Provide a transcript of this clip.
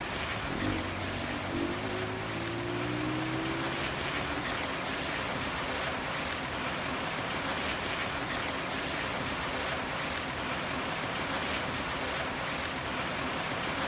(no speech)